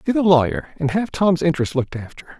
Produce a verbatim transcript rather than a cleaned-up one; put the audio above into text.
Be the lawyer and have Tom's interests looked after.